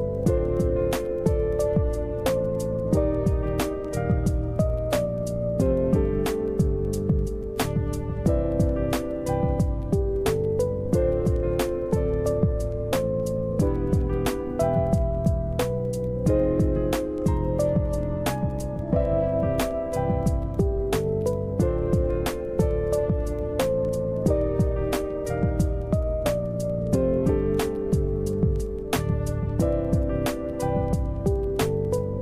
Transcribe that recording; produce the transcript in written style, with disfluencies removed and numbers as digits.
(no speech)